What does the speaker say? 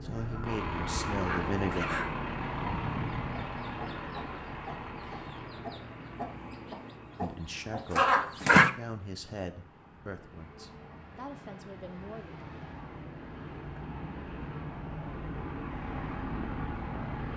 So he made him smell the vinegar. And Shackle pushed down his head earthwards. That offense would have been more than that.